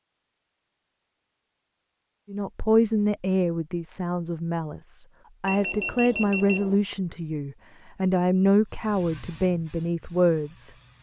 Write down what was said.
Do not poison the air with these sounds of malice. I have declared my resolution to you, and I am no coward to bend beneath words.